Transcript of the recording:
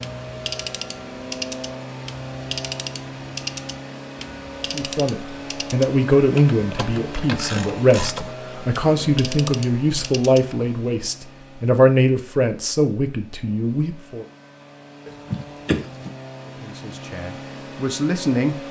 from it, and that we go to England to be at peace and at rest, I cause you to think of your useful life laid waste, and of our native France so wicked to you, weep for. Mrs. Chair was listening